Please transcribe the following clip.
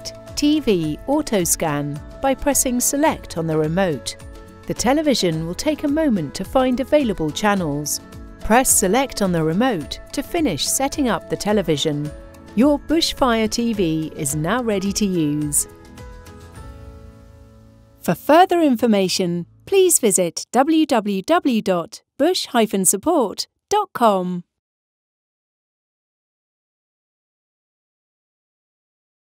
TV Auto Scan by pressing Select on the remote. The television will take a moment to find available channels. Press Select on the remote to finish setting up the television. Your Bushfire TV is now ready to use. For further information, please visit www.bush-support.com.